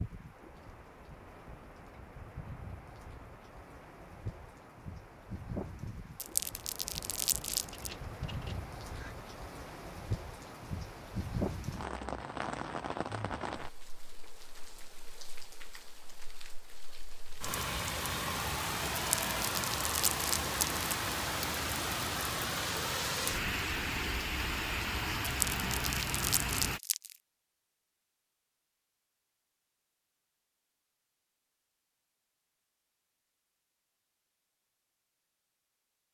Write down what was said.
(no speech)